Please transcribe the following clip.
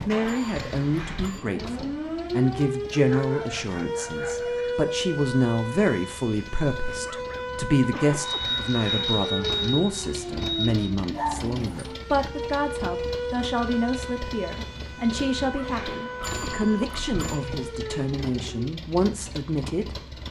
Mary had only to be grateful and give general assurances, but she was now very fully purposed to be the guest of neither brother nor sister many months longer. But with God's help, there shall be no slip here, and she shall be happy. Conviction of his determination once admitted,